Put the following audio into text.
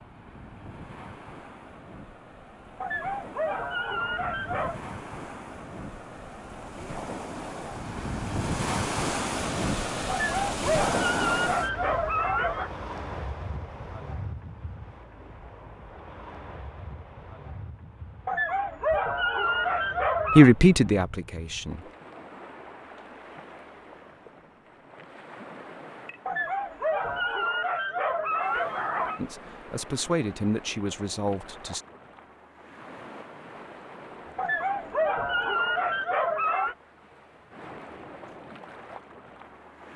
He repeated the application. As persuaded him that she was resolved to